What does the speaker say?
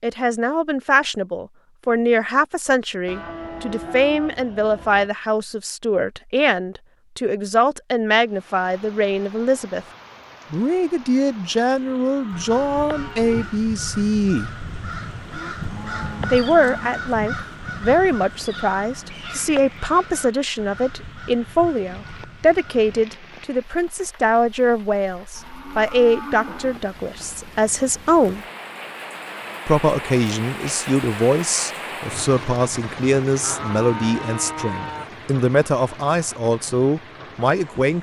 It has now been fashionable for near half a century to defame and vilify the House of Stuart, and to exalt and magnify the reign of Elizabeth. Brigadier General John ABC. They were, at length, very much surprised to see a pompous edition of it in folio, dedicated to the Princess Dowager of Wales by a Dr. Douglas as his own. Proper occasion issued a voice of surpassing clearness, melody, and strength. In the matter of eyes also, my acquaintance